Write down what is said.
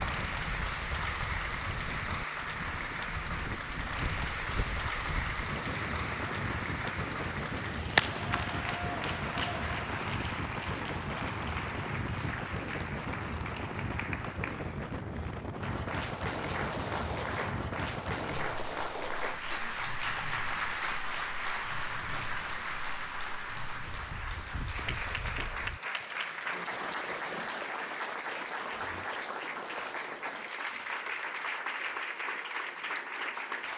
(no speech)